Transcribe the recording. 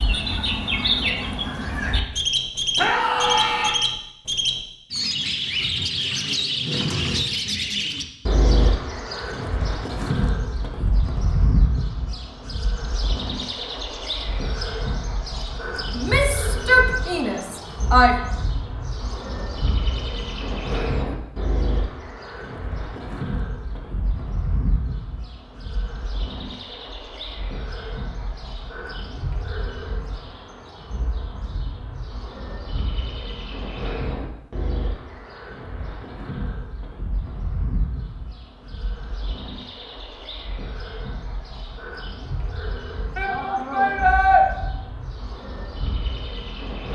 Mr. Penis,